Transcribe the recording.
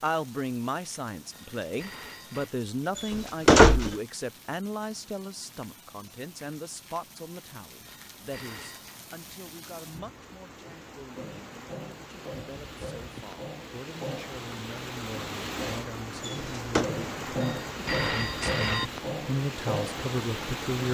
I'll bring my science to play, but there's nothing I can do except analyze Stella's stomach contents and the spots on the towel. That is, until we've got a much more tangible look at what she's developed so far. Gordon and Shirley never more found on the same in the towels covered with peculiar